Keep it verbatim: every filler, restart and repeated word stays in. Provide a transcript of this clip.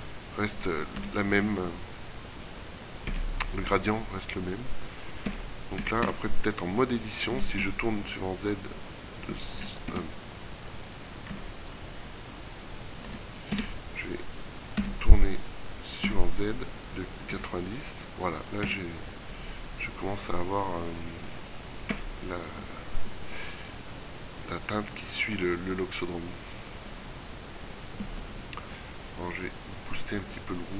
reste la même, le gradient reste le même. Donc là, après peut-être en mode édition, si je tourne sur un Z de, euh, je vais tourner sur un Z de quatre-vingt-dix. Voilà, là j'ai je commence à avoir euh, la, la teinte qui suit le, le loxodrome. Alors je vais booster un petit peu le rouge.